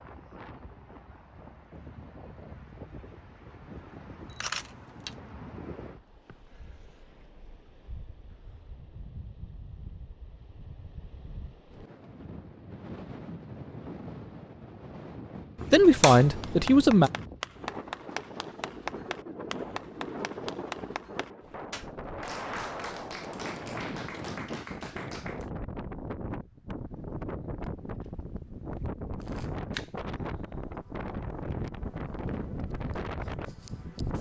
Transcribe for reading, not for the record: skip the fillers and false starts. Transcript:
Then we find that he was a man.